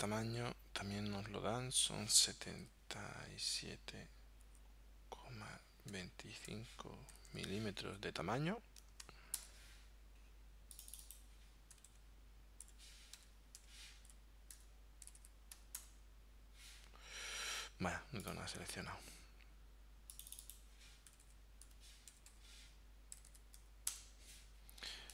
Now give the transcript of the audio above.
tamaño también nos lo dan, son 77,25 milímetros de tamaño. Bueno, no tengo nada seleccionado.